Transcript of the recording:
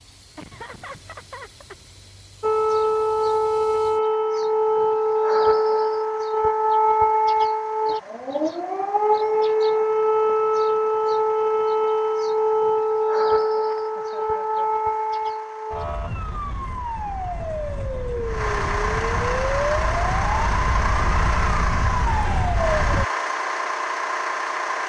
(no speech)